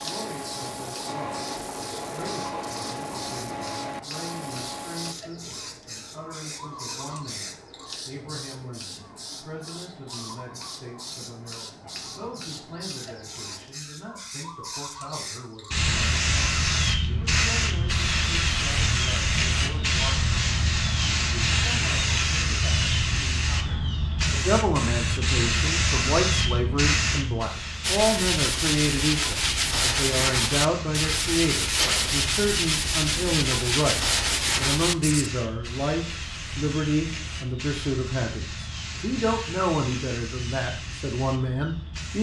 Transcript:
Abraham Lincoln, President of the United States of America. Those who planned the dedication did not think the poor powder would Double emancipation from white slavery and black. All men are created equal, as they are endowed by their Creator with certain unalienable rights, and among these are life, liberty, and the pursuit of happiness. "We don't know any better than that," said one man.